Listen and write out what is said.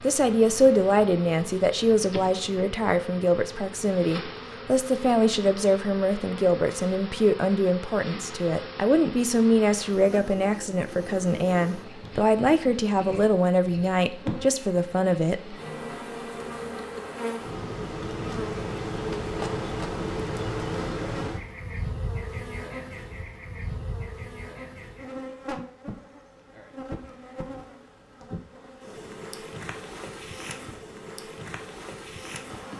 This idea so delighted Nancy that she was obliged to retire from Gilbert's proximity, lest the family should observe her mirth in Gilbert's and impute undue importance to it. I wouldn't be so mean as to rig up an accident for Cousin Anne, though I'd like her to have a little one every night, just for the fun of it.